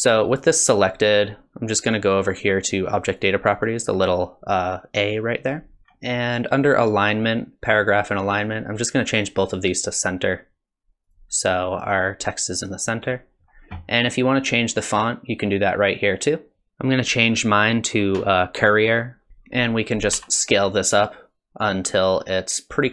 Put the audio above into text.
So with this selected, I'm just going to go over here to Object Data Properties, the little A right there. And under Alignment, Paragraph and Alignment, I'm just going to change both of these to center. So our text is in the center. And if you want to change the font, you can do that right here too. I'm going to change mine to Courier, and we can just scale this up until it's pretty